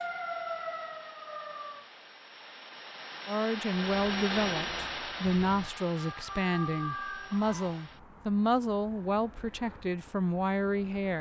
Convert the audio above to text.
Large and well-developed, the nostrils expanding. The muzzle well protected from wiry hair.